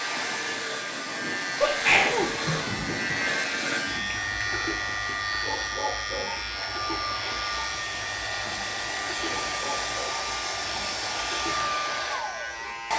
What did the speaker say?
(no speech)